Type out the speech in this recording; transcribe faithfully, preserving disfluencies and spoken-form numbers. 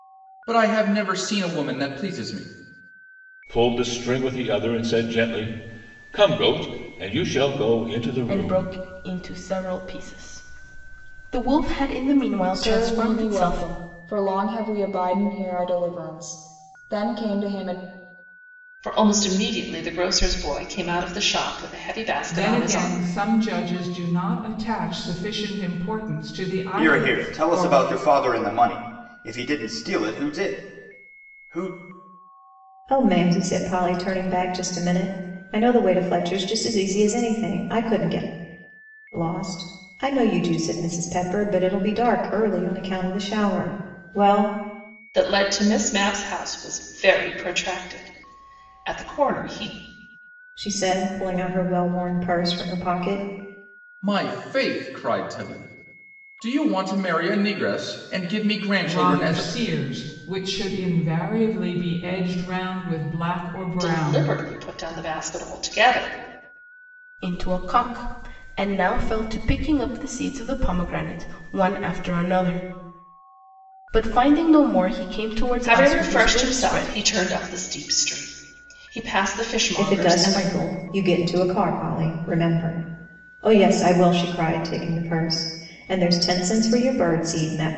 But I have never seen a woman that pleases me. Pulled the string with the other and said gently, "Come, goat, and you shall go into the room." And broke into several pieces. The wolf had in the meanwhile transformed itself. For long have we abiden here our deliverance. Then came to him and... For almost immediately the grocer's boy came out of the shop with a heavy basket then on his arm. Then again, some judges do not attach sufficient importance to the idol. Here, here, tell us about your father and the money. If he didn't steal it, who did? Who... Oh, Mamsie, said Polly, turning back just a minute. I know the way to Fletcher's just as easy as anything. I couldn't get lost. I know you do, said Missus Pepper, but it'll be dark early on account of the shower. Well... That led to Miss Mapp's house was very protracted. At the corner, he... She said, pulling out her well-worn purse from her pocket. My faith, cried Tubby. Do you want to marry a negress and give me grandchildren as a... Sears, which should invariably be edged round with black or brown. Deliberately put down the basket altogether. Into a cock, and now fell to picking up the seeds of the pomegranate, one after another. But finding no more, he came towards us. Having refreshed himself, he turned up the steep street. He passed the fishmongers. If it does sprinkle, you get into a car, Polly, remember. Oh yes, I will, she cried, taking the purse. And there's ten cents for your bird seed, Matt.